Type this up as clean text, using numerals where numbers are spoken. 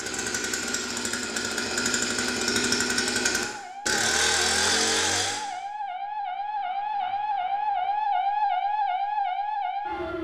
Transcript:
(no speech)